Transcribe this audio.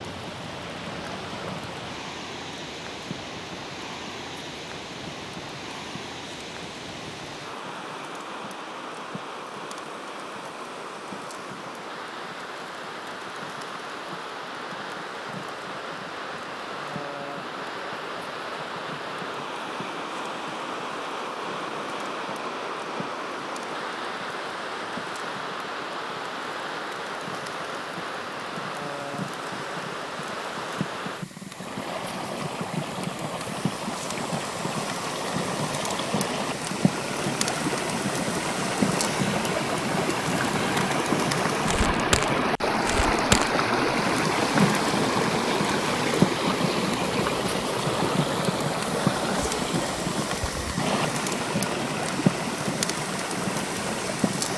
(no speech)